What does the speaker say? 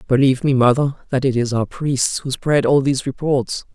Believe me, mother, that it is our priests who spread all these reports.